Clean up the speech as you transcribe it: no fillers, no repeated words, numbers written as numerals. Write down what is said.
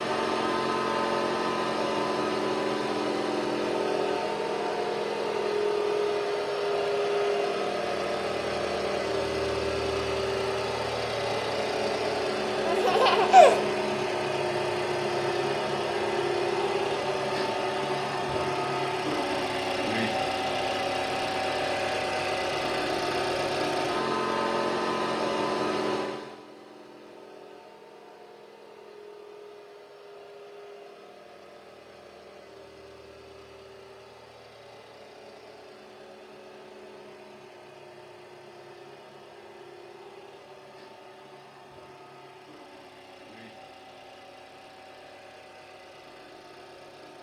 (no speech)